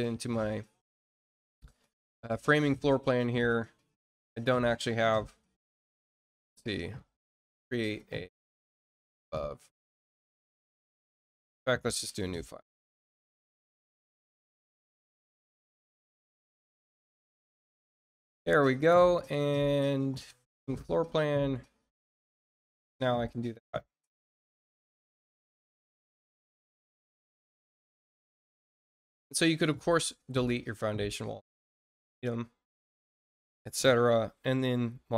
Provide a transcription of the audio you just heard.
into my framing floor plan here. I don't actually have, let's see, create a above. In fact, let's just do a new file. There we go, and in floor plan, now I can do that. So you could, of course, delete your foundation wall, etc. And then